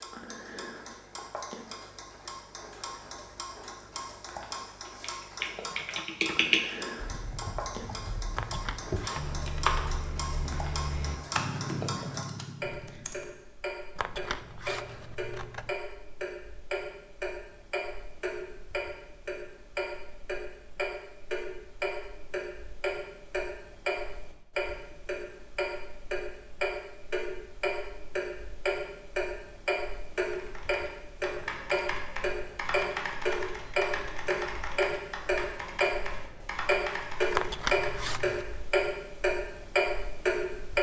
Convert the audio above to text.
(no speech)